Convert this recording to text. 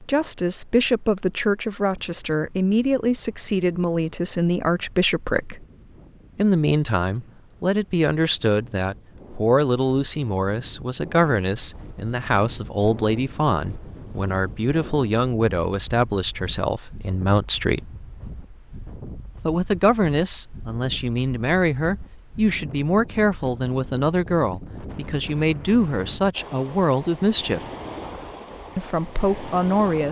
Justus, Bishop of the Church of Rochester, immediately succeeded Mellitus in the archbishopric. In the meantime, let it be understood that poor little Lucy Morris was a governess in the house of old Lady Fawn, when our beautiful young widow established herself in Mount Street. But with a governess, unless you mean to marry her, you should be more careful than with another girl, because you may do her such a world of mischief. From Pope Honorius.